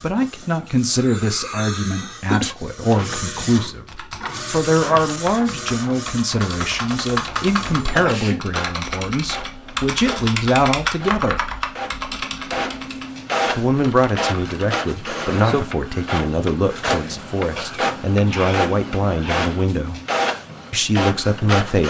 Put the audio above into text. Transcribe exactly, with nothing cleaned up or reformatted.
But I cannot consider this argument adequate or conclusive, for there are large general considerations of incomparably greater importance, which it leaves out altogether. The woman brought it to me directly, but not before taking another look towards the forest, and then drawing a white blind over the window. She looks up in my face